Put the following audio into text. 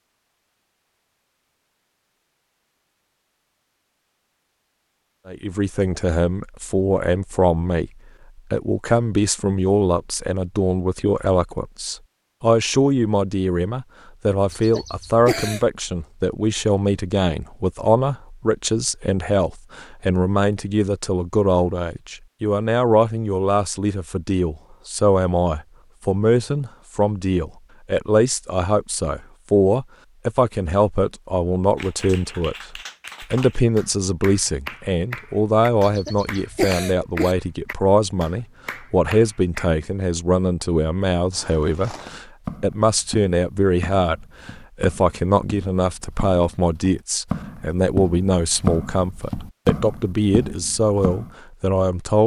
Everything to him for and from me. It will come best from your lips and adorned with your eloquence. I assure you, my dear Emma, that I feel a thorough conviction that we shall meet again, with honour, riches, and health, and remain together till a good old age. You are now writing your last letter for Deal. So am I. For Merton, from Deal. At least, I hope so, for, if I can help it, I will not return to it. Independence is a blessing, and, although I have not yet found out the way to get prize money, what has been taken has run into our mouths, however. It must turn out very hard, if I cannot get enough to pay off my debts, and that will be no small comfort. That Dr. Beard is so ill that I am told